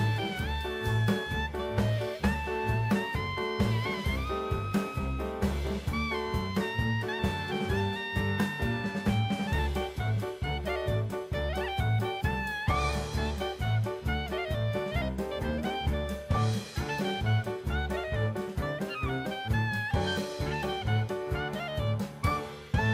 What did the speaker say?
(no speech)